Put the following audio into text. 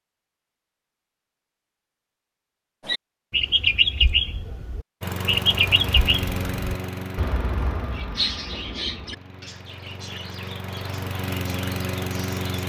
(no speech)